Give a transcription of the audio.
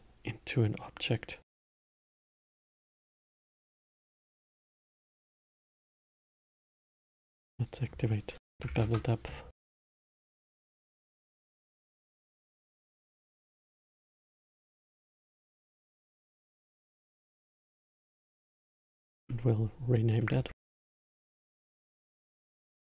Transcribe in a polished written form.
into an object. Let's activate the bevel depth. And we'll rename that.